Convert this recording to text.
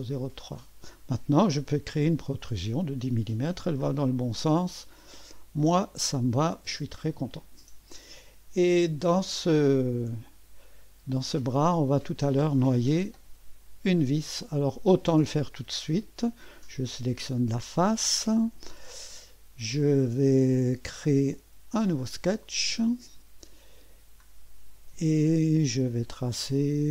0,3. Maintenant, je peux créer une protrusion de 10 mm, elle va dans le bon sens. Moi, ça me va, je suis très content. Et dans ce bras, on va tout à l'heure noyer une vis. Alors, autant le faire tout de suite. Je sélectionne la face. Je vais créer un nouveau sketch. Et je vais tracer